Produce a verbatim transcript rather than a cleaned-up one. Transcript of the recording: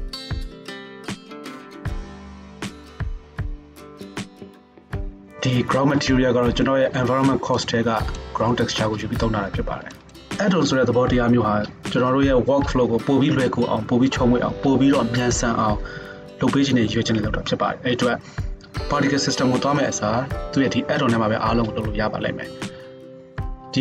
The ground material is the environment cost ground texture which we don't know. Add-ons so that the body am you have generally a workflow go pobi lego on pobi chongwe on pobi on nyansan on location in your channel of Japan. A particle system of Thomas are to the add-on of our long yaba leme.